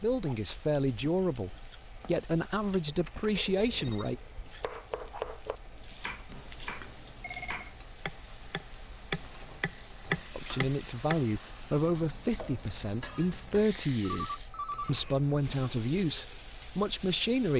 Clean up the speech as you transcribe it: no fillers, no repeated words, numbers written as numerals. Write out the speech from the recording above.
building is fairly durable, yet an average depreciation rate in its value of over 50% in 30 years. The spun went out of use. Much machinery